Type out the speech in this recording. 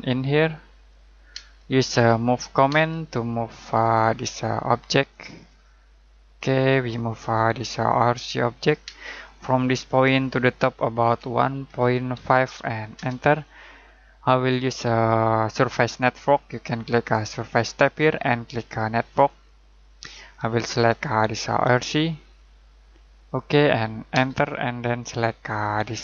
in here. Use move command to move this object. Okay, we move this RC object from this point to the top about 1.5 and enter. I will use surface network. You can click surface tab here and click network. I will select this RC. Okay, and enter, and then select this